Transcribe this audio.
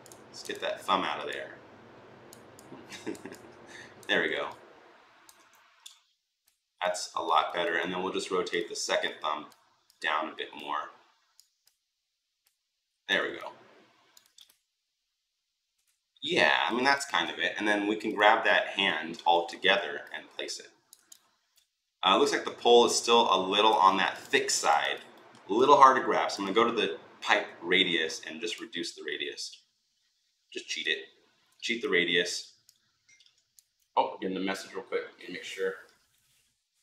Let's get that thumb out of there. There we go. That's a lot better. And then we'll just rotate the second thumb down a bit more. There we go. Yeah, I mean, that's kind of it. And then we can grab that hand all together and place it. Looks like the pole is still a little on that thick side. A little hard to grab. So I'm going to go to the pipe radius and just reduce the radius. Just cheat it. Cheat the radius. Oh, getting the message real quick. Let me make sure.